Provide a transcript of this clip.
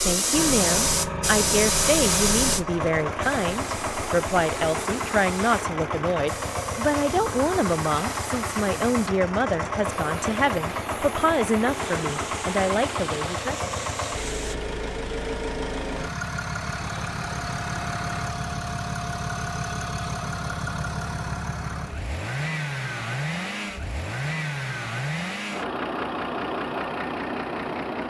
"Thank you, ma'am. I dare say you mean to be very kind," replied Elsie, trying not to look annoyed. "But I don't want a mamma, since my own dear mother has gone to heaven. Papa is enough for me, and I like the way he dresses."